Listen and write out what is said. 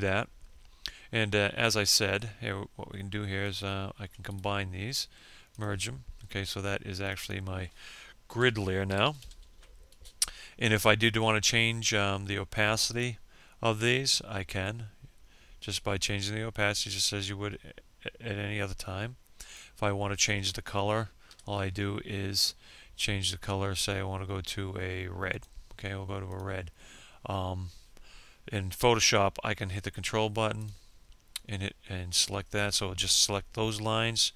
that. And as I said, here, what we can do here is I can combine these, merge them. Okay, so that is actually my grid layer now. And if I did want to change the opacity of these, I can, just by changing the opacity, just as you would at any other time. If I want to change the color, all I do is change the color. Say I want to go to a red. Okay, we'll go to a red. In Photoshop, I can hit the control button and select that, so it'll just select those lines